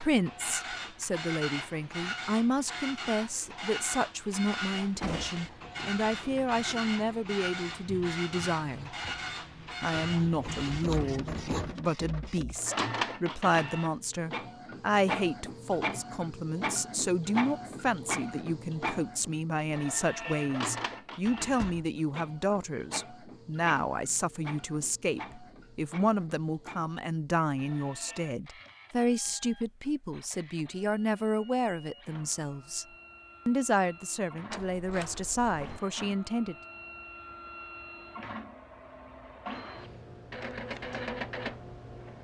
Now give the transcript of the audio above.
"Prince," said the lady frankly, "I must confess that such was not my intention, and I fear I shall never be able to do as you desire." "I am not a lord, but a beast," replied the monster. "I hate false compliments, so do not fancy that you can coax me by any such ways. You tell me that you have daughters. Now I suffer you to escape, if one of them will come and die in your stead." "Very stupid people," said Beauty, "are never aware of it themselves," and desired the servant to lay the rest aside, for she intended.